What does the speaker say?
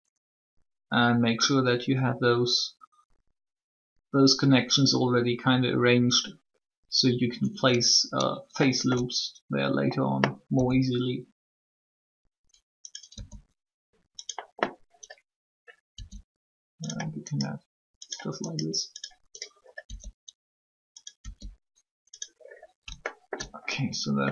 and make sure that you have those connections already kind of arranged, so you can place phase loops there later on more easily. You can have stuff like this. Okay, so that